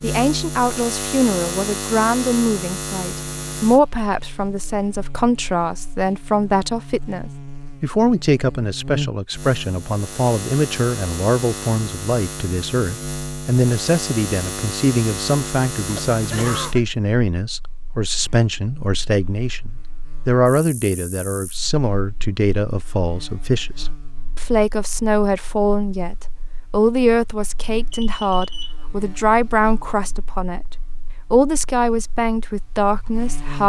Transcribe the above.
The ancient outlaw's funeral was a grand and moving sight, more perhaps from the sense of contrast than from that of fitness. Before we take up an especial expression upon the fall of immature and larval forms of life to this earth, and the necessity then of conceiving of some factor besides mere stationariness, or suspension, or stagnation, there are other data that are similar to data of falls of fishes. A flake of snow had fallen yet. All the earth was caked and hard, with a dry brown crust upon it. All the sky was banked with darkness,